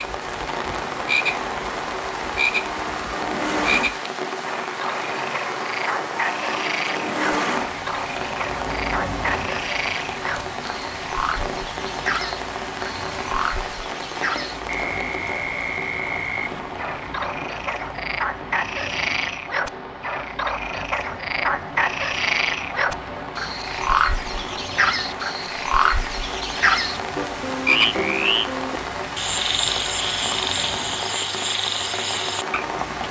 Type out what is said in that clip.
(no speech)